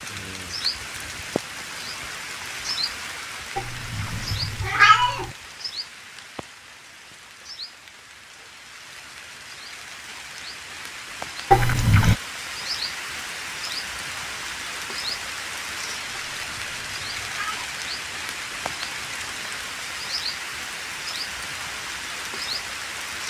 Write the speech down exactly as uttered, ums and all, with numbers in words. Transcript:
(no speech)